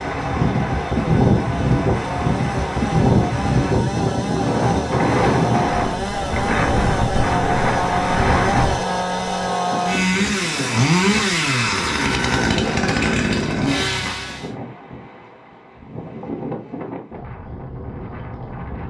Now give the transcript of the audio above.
(no speech)